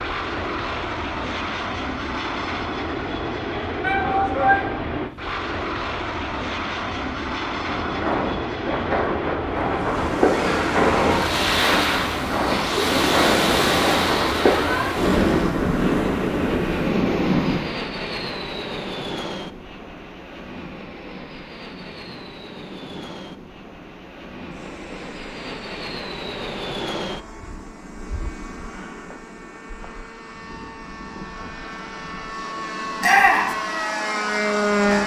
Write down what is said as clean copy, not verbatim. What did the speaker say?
(no speech)